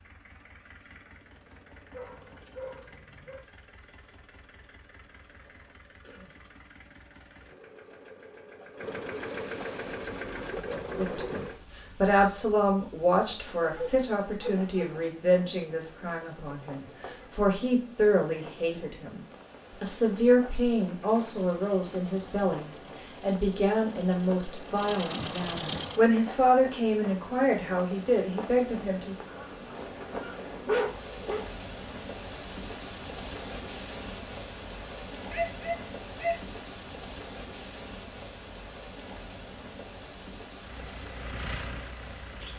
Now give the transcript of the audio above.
But Absalom watched for a fit opportunity of revenging this crime upon him, for he thoroughly hated him. A severe pain also arose in his belly, and began in the most violent manner. When his father came and inquired how he did, he begged of him to